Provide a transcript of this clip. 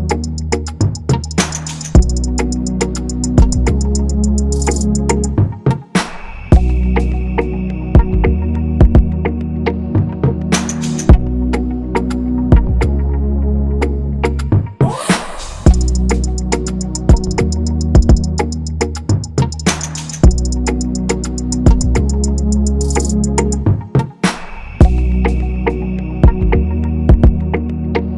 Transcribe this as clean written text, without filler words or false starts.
(no speech)